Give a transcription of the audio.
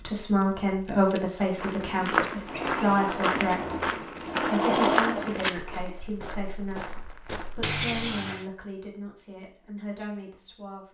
A smile came over the face of the Countess, direful threat, as if he fancied in that case he was safe enough. But Joanna unluckily did not see it, and heard only the suave